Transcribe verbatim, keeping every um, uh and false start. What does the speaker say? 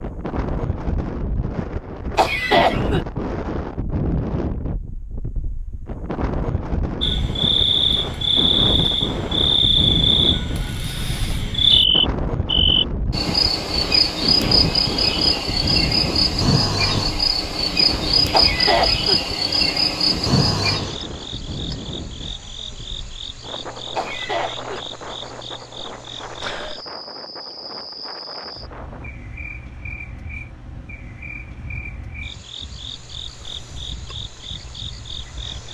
(no speech)